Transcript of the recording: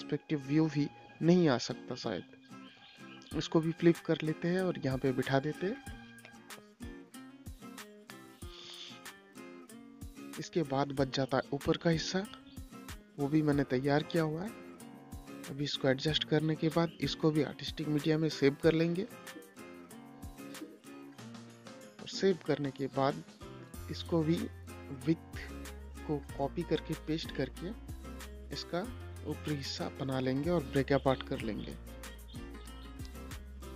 Perspective view भी नहीं आ सकता शायद। इसको भी फ्लिप कर लेते हैं और यहाँ पे बिठा देते हैं। इसके बाद बच जाता है ऊपर का हिस्सा, वो भी मैंने तैयार किया हुआ है। अभी इसको एडजस्ट करने के बाद इसको भी आर्टिस्टिक मीडिया में सेव कर लेंगे और सेव करने के बाद इसको भी विड्थ को कॉपी करके पेस्ट करके इसका ऊपरी हिस्सा बना लेंगे और ब्रेक अपार्ट कर लेंगे।